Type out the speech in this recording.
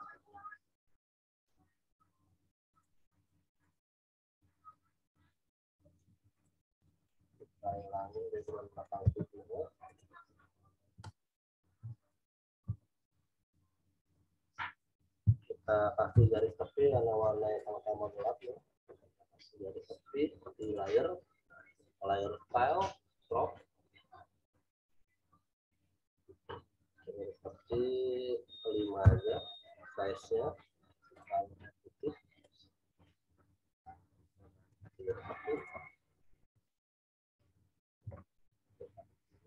Kita ulangi background belakang dulu. Kita kasih garis tepi karena warna yang sama-sama gelap ya. Kasih garis tepi seperti layer style, crop. Garis tepi 5 aja, size-nya putih. Garis tepi.